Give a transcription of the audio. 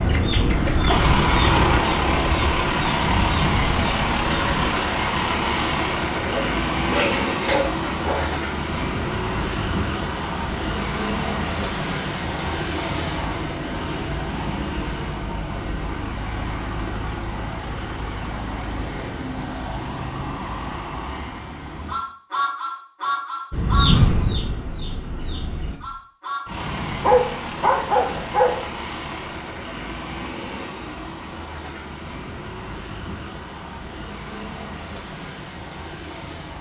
(no speech)